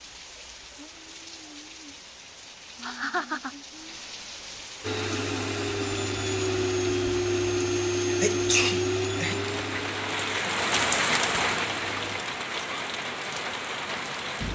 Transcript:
(no speech)